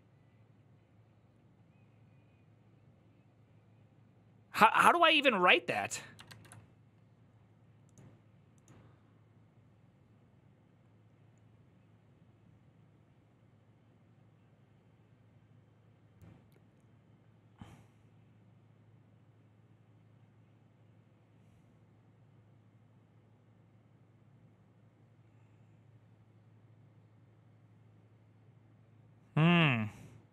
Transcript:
How do I even write that?